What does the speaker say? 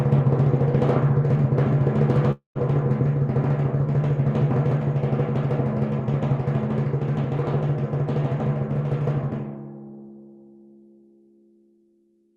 (no speech)